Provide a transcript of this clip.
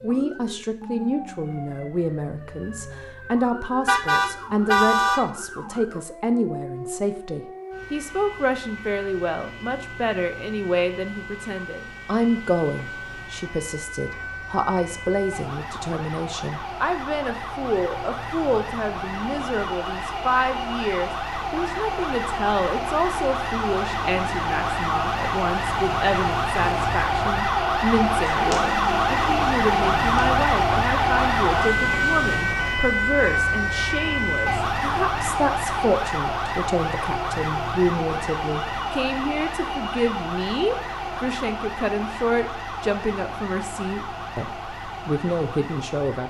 We are strictly neutral, you know, we Americans, and our passports and the Red Cross will take us anywhere in safety. He spoke Russian fairly well, much better anyway than he pretended. I'm going, she persisted, her eyes blazing with determination. I've been a fool to have been miserable these 5 years. There's nothing to tell. It's all so foolish, answered Maximov at once with evident satisfaction, mincing a little. I came here to make you my wife, and I find you a different woman, perverse and shameless. Perhaps that's fortunate, returned the captain, ruminatively. Came here to forgive me? Grushenka cut him short, jumping up from her seat. With no hidden show of